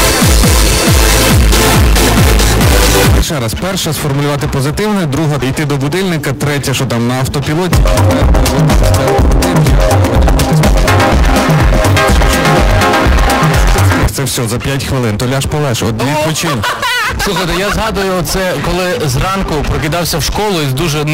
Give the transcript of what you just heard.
Ще раз, перше, сформулювати позитивне, друге, йти до будильника, третє, що там на автопілоті. Це все, за 5 хвилин, то ляж полеж, от відпочинь. Слухайте, я згадую оце, коли зранку прокидався в школу і дуже